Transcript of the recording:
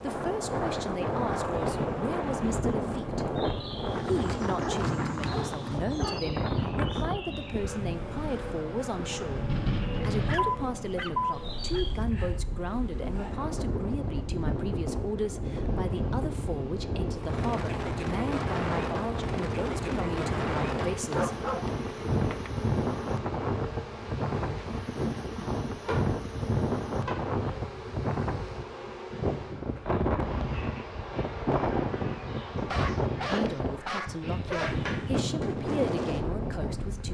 The first question they asked was, where was Mr. Lafitte? He, not choosing to make himself known to them, replied that the person they inquired for was on shore. At 11:15 o'clock, 2 gunboats grounded and were passed agreeably to my previous orders by the other 4 which entered the harbour, manned by my barge and the boats belonging to the grounded vessels. His ship appeared again on the coast with 2